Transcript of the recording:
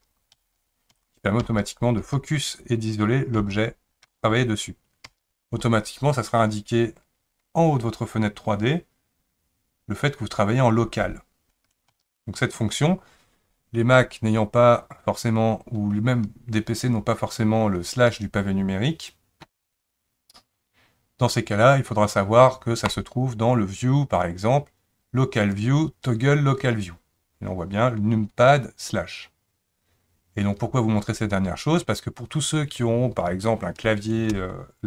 qui permet automatiquement de focus et d'isoler l'objet travaillé dessus. Automatiquement, ça sera indiqué en haut de votre fenêtre 3D le fait que vous travaillez en local. Donc cette fonction, les Mac n'ayant pas forcément, ou même des PC n'ont pas forcément le slash du pavé numérique, dans ces cas-là, il faudra savoir que ça se trouve dans le View, par exemple, Local View, Toggle Local View. Et on voit bien le numpad /. Et donc pourquoi vous montrer cette dernière chose? Parce que pour tous ceux qui ont, par exemple, un clavier